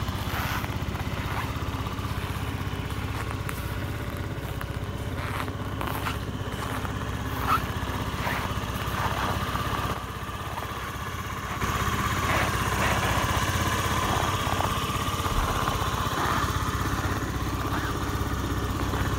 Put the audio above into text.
(no speech)